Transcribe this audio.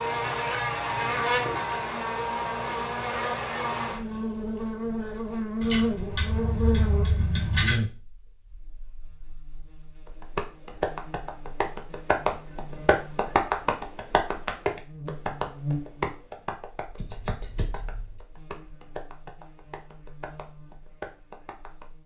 (no speech)